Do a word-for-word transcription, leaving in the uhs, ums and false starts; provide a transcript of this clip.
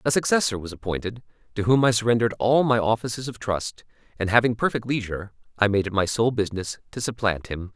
A successor was appointed, to whom I surrendered all my offices of trust, and having perfect leisure, I made it my sole business to supplant him